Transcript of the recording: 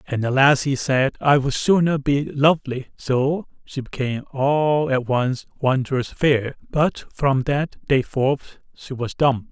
And the lassie said, I would sooner be lovely. So she became all at once wondrous fair. But from that day forth she was dumb.